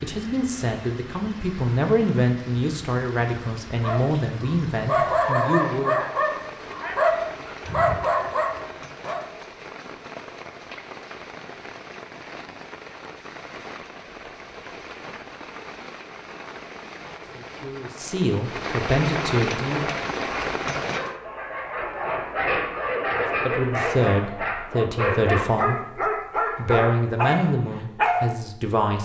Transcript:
It has been said that the common people never invent new story radicals any more than we invent new word. A curious seal appended to a deep Edward III, 1335, bearing the Man on the Moon as its device.